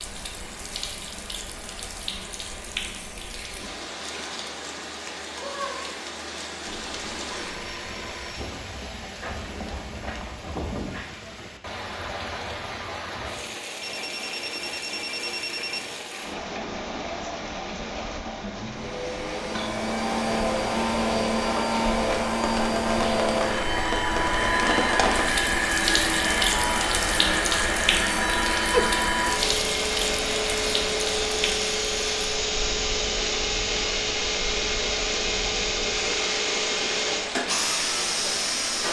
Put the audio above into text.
(no speech)